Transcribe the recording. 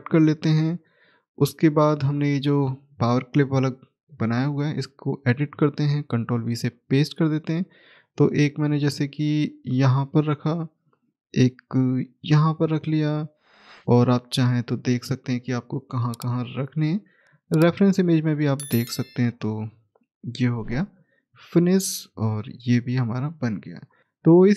कर लेते हैं। उसके बाद हमने ये जो पावर क्लिप वाला बनाया हुआ है इसको एडिट करते हैं, Ctrl+V से पेस्ट कर देते हैं। तो एक मैंने जैसे कि यहाँ पर रखा, एक यहाँ पर रख लिया, और आप चाहें तो देख सकते हैं कि आपको कहाँ कहाँ रखने हैं। रेफरेंस इमेज में भी आप देख सकते हैं। तो ये हो गया फिनिश और ये भी हमारा बन गया। तो इस